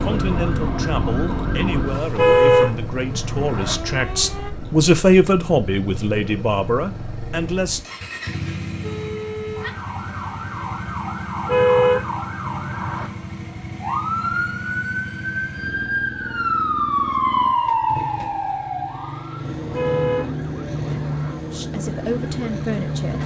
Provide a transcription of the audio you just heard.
Continental travel, anywhere away from the great tourist tracts, was a favoured hobby with Lady Barbara, and lest... As if overturned furniture